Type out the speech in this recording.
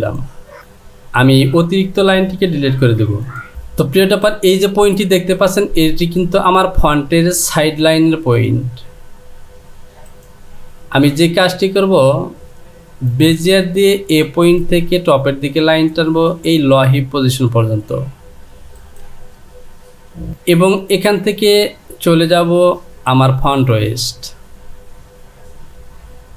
আমি অতিরিক্ত লাইনটিকে ডিলিট করে দেব। তো প্রিয় টপার, এই যে পয়েন্টটি দেখতে পাচ্ছেন এটি কিন্তু আমার ফন্টের সাইড লাইনের পয়েন্ট। আমি যে কাজটি করব, বেজিয়ার দিয়ে এ পয়েন্ট থেকে টপের দিকে লাইন টানবো এই ল হিপ পজিশন পর্যন্ত, এবং এখান থেকে চলে যাব আমার ফন্ট ওয়েস্ট।